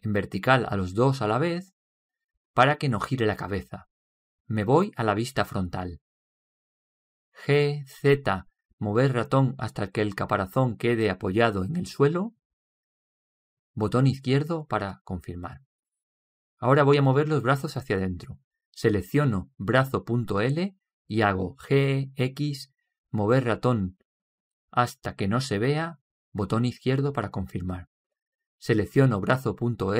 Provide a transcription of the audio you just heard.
en vertical a los dos a la vez para que no gire la cabeza. Me voy a la vista frontal. G, Z, mover ratón hasta que el caparazón quede apoyado en el suelo. Botón izquierdo para confirmar. Ahora voy a mover los brazos hacia adentro. Selecciono brazo.L y hago G, X, mover ratón hasta que no se vea, botón izquierdo para confirmar. Selecciono brazo.L